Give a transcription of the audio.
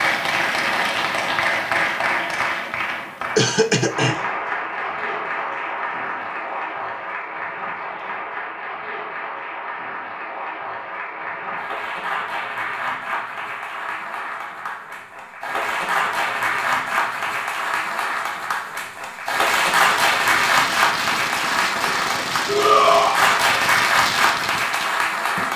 (no speech)